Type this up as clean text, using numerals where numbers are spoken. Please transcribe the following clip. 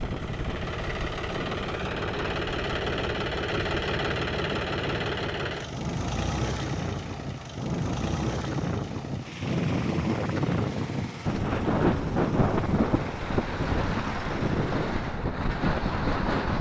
(no speech)